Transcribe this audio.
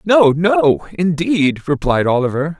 No, indeed, replied Oliver.